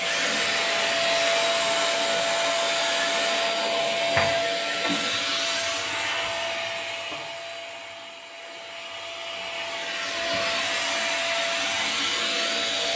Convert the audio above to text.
(no speech)